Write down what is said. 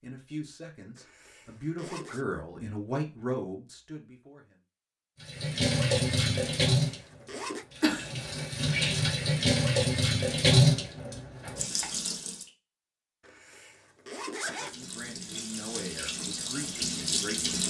In a few seconds, a beautiful girl in a white robe stood before him. Granted him no air, but was greeted with a great